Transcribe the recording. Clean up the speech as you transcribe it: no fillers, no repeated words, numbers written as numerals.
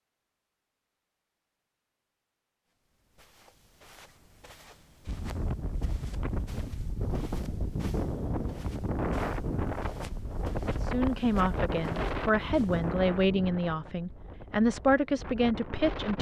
Soon came off again, for a headwind lay waiting in the offing, and the Spartacus began to pitch and